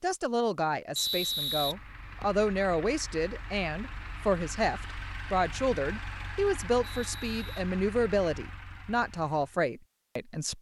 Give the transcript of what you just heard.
Just a little guy as spacemen go. Although narrow-waisted and, for his heft, broad-shouldered, he was built for speed and maneuverability, not to haul freight and